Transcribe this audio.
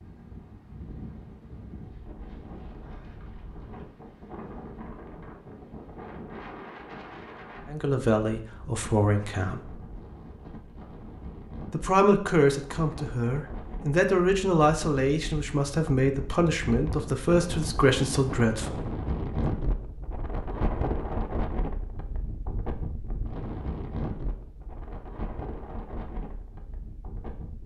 Angular Valley of Roaring Camp. The primal curse had come to her, in that original isolation which must have made the punishment of the first transgression so dreadful.